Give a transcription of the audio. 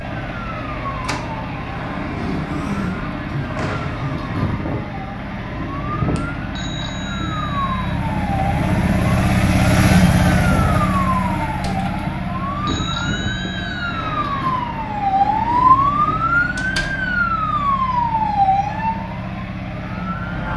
(no speech)